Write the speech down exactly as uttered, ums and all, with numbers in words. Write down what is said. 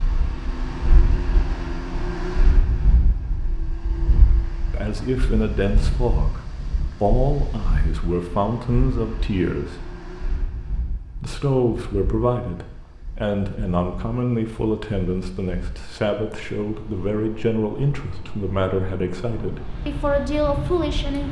As if in a dense fog, all eyes were fountains of tears. The stoves were provided, and an uncommonly full attendance the next Sabbath showed the very general interest the matter had excited. For a deal of foolish and